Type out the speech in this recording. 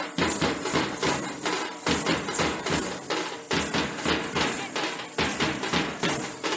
(no speech)